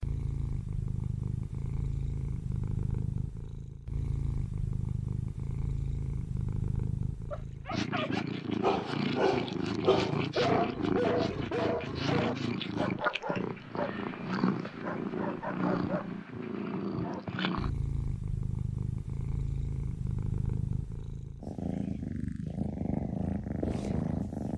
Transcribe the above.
(no speech)